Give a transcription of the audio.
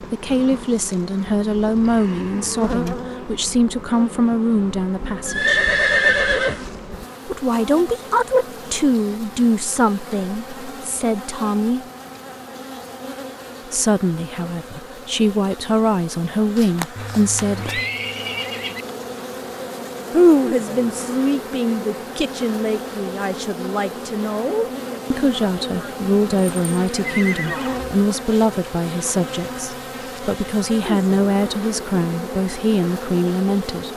The caliph listened and heard a low moaning and sobbing, which seemed to come from a room down the passage. "But why don't the other two do something?" said Tommy. Suddenly, however, she wiped her eyes on her wing and said, "Who has been sweeping the kitchen lately, I should like to know?" Kojata ruled over a mighty kingdom and was beloved by his subjects, but because he had no heir to his crown, both he and the queen lamented.